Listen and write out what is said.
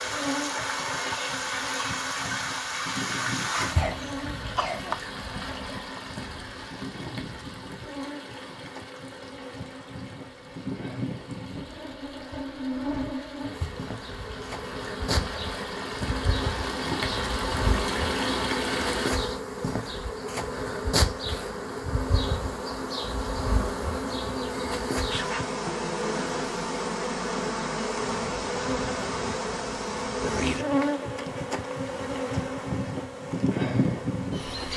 (no speech)